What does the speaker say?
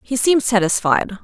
He seemed satisfied.